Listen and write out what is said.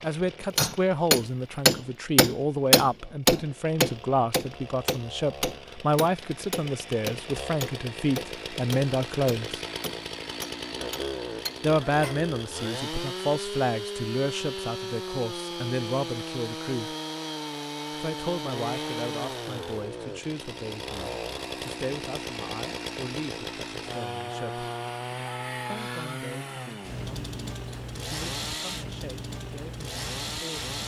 as we had cut square holes in the trunk of the tree all the way up and put in frames of glass that we got from the ship, my wife could sit on the stairs with Frank at her feet and mend our clothes. There were bad men on the seas who put up false flags to lure ships out of their course and then rob and kill the crew. So I told my wife that I would ask my boys to choose what they would do, to stay with us on the isle or leave with Captain Storm on the ship. Frank one day came to the shade and gave me